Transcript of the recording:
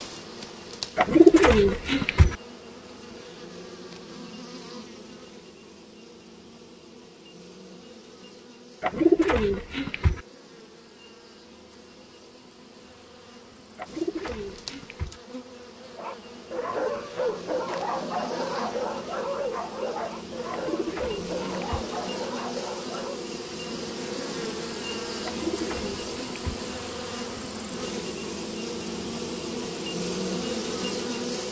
(no speech)